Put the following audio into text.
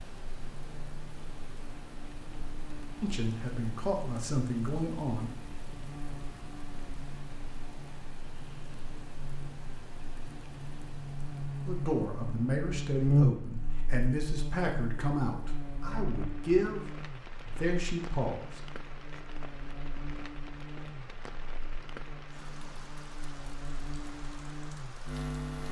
Attention had been caught by something going on. The door of the mayor's study opened, and Mrs. Packard come out. I would give. There she paused.